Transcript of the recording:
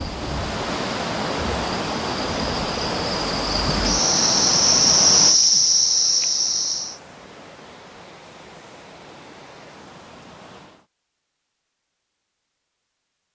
(no speech)